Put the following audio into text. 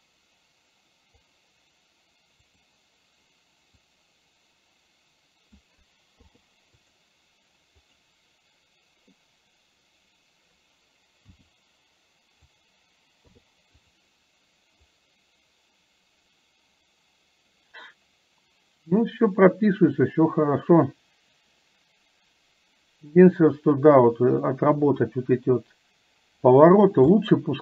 Ну, все прописывается, все хорошо. Единственное, что да, вот отработать вот эти вот повороты лучше пускай.